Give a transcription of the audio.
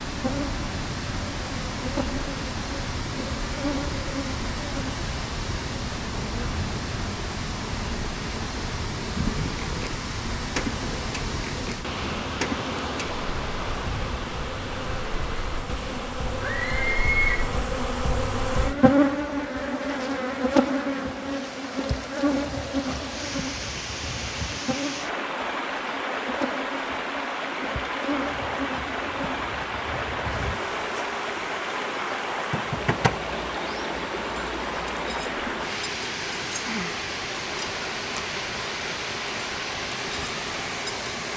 (no speech)